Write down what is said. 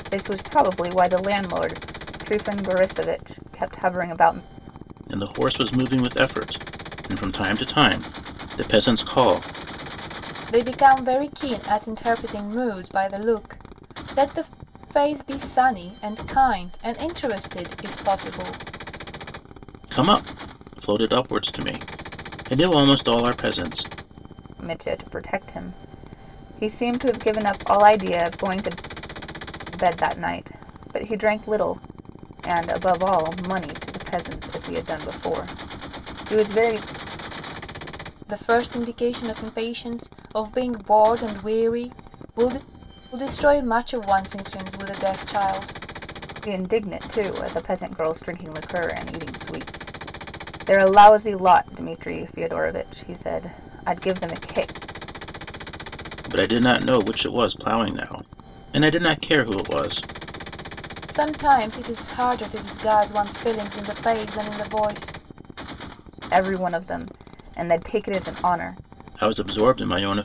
This was probably why the landlord, Trifon Borisovich, kept hovering about. And the horse was moving with effort, and from time to time, the peasants call. They become very keen at interpreting moods by the look. Let the face be sunny and kind and interested, if possible. Come up, floated upwards to me. I knew almost all our peasants. Mitya to protect him. He seemed to have given up all idea of going to bed that night, but he drank little, and above all, money to the peasants as he had done before. He was very... The first indication of impatience, of being bored and weary, will destroy much of one's influence with a deaf child. Be indignant, too, at the peasant girls drinking liquor and eating sweets. "They're a lousy lot, Dmitri Fyodorovich," he said. "I'd give them a kick." But I did not know which it was plowing now, and I did not care who it was. Sometimes it is harder to disguise one's feelings in the face than in the voice. Every one of them, and they'd take it as an honor. I was absorbed in my own